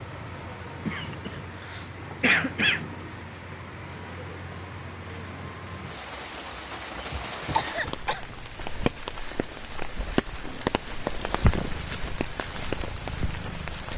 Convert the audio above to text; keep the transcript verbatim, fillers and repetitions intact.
(no speech)